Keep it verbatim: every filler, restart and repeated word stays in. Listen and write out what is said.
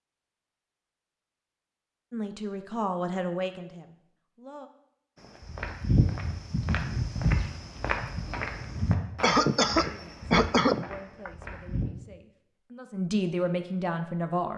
Only to recall what had awakened him. Lo. Unless indeed they were making down for Navarre.